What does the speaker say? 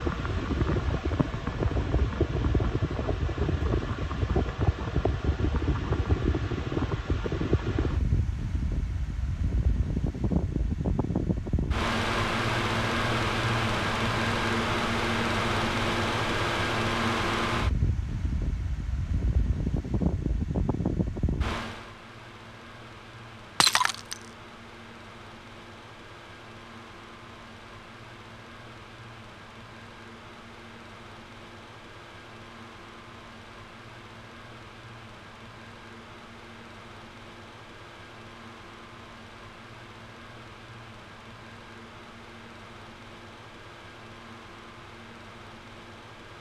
(no speech)